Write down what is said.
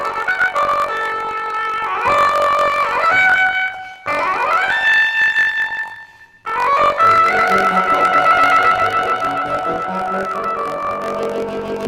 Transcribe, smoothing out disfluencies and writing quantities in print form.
(no speech)